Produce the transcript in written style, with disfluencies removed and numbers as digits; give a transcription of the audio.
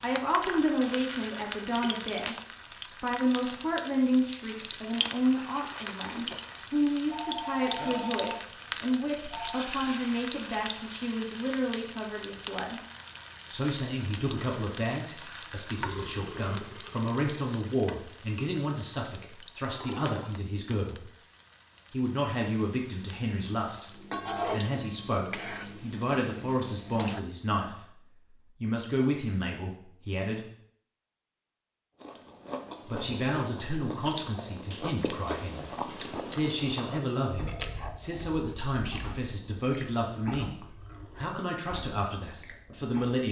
I have often been awakened at the dawn of day by the most heart-rending shrieks of an aunt of mine, whom we used to tie up to a joist, and whip upon her naked back till she was literally covered with blood. So saying, he took a couple of dags, a species of short gun, from a rest on the wall, and getting one to Suffolk, thrust the other into his girdle. He would not have you a victim to Henry's lust, and as he spoke, he divided the forester's bonds with his knife. You must go with him, Mabel, he added. But she vows eternal constancy to him, cried Henry. Says she shall ever love him. Says so at the time she professes devoted love for me. How can I trust her after that, for the millennium